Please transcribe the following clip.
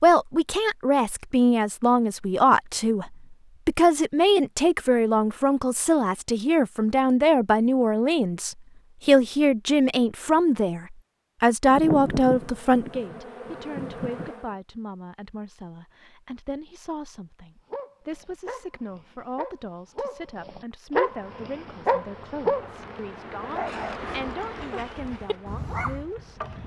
Well, we can't risk being as long as we ought to, because it mayn't take very long for Uncle Silas to hear from down there by New Orleans. He'll hear Jim ain't from there." As Daddy walked out of the front gate, he turned to wave goodbye to Mama and Marcella, and then he saw something. This was a signal for all the dolls to sit up and smooth out the wrinkles in their clothes. "He's gone, and don't you reckon they'll want news?"